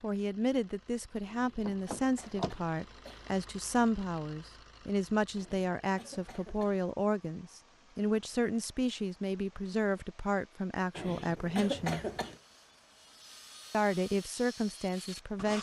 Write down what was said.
for he admitted that this could happen in the sensitive part as to some powers, inasmuch as they are acts of corporeal organs, in which certain species may be preserved apart from actual apprehension. If circumstances prevent